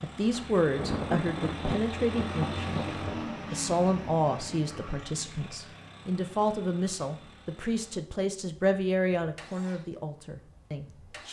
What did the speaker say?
At these words, uttered with penetrating unction, a solemn awe seized the participants. In default of a missal, the priest had placed his breviary on a corner of the altar.